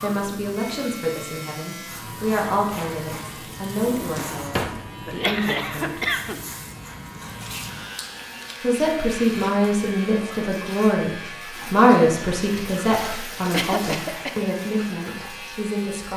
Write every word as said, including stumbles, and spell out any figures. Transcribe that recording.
There must be elections for this in heaven. We are all candidates, unknown to ourselves, but influential. Cosette perceived Marius in the midst of a glory. Marius perceived Cosette on an altar. At midnight, is indescribable.